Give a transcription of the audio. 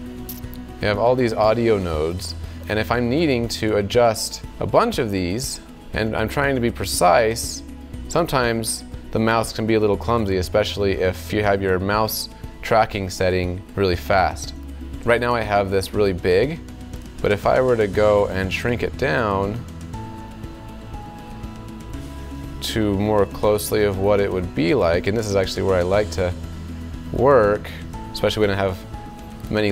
You have all these audio nodes, and if I'm needing to adjust a bunch of these, and I'm trying to be precise, sometimes the mouse can be a little clumsy, especially if you have your mouse tracking setting really fast. Right now I have this really big, but if I were to go and shrink it down to more closely of what it would be like, and this is actually where I like to work, especially when I have